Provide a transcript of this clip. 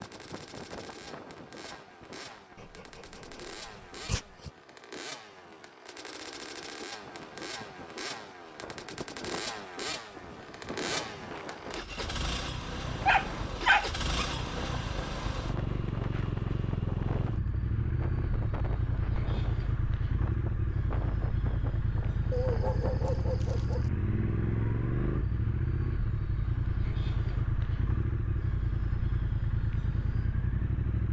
(no speech)